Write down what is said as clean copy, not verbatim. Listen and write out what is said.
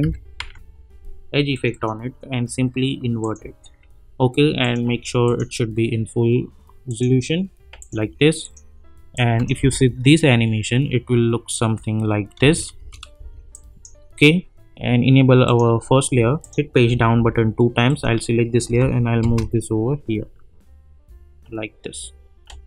edge effect on it and simply invert it. Okay, and make sure it should be in full resolution like this. And if you see this animation, it will look something like this. Okay, and enable our first layer, hit page down button 2 times. I'll select this layer and I'll move this over here like this.